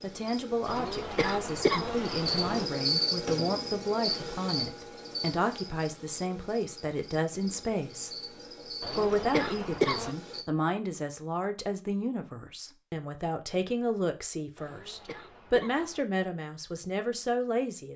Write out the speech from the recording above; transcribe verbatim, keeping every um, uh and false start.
A tangible object passes complete into my brain with the warmth of life upon it, and occupies the same place that it does in space. For without egotism, the mind is as large as the universe, and without taking a look-see first. But Master Meadow Mouse was never so lazy